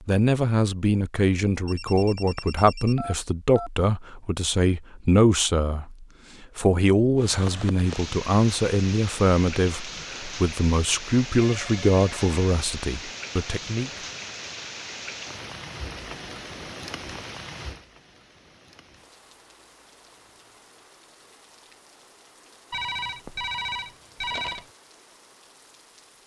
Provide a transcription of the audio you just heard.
There never has been occasion to record what would happen if the doctor were to say, "No, sir," for he always has been able to answer in the affirmative with the most scrupulous regard for veracity. The technique